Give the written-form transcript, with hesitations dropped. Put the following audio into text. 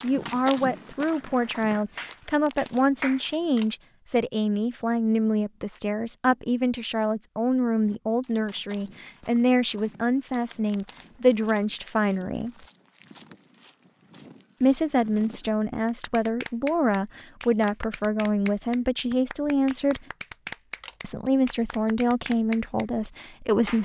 You are wet through, poor child. Come up at once and change, said Amy, flying nimbly up the stairs, up even to Charlotte's own room, the old nursery, and there she was unfastening the drenched finery. Mrs. Edmondstone asked whether Laura would not prefer going with him, but she hastily answered, "Recently Mr. Thorndale came and told us it was